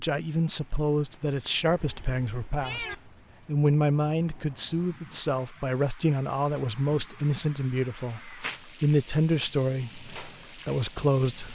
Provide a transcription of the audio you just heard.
I even supposed that its sharpest pangs were past, and when my mind could soothe itself by resting on all that was most innocent and beautiful in the tender story that was closed